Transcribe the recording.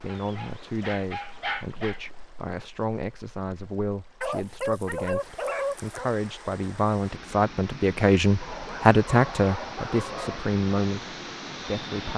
been on her 2 days, and which, by a strong exercise of will, she had struggled against, encouraged by the violent excitement of the occasion, had attacked her at this supreme moment, deathly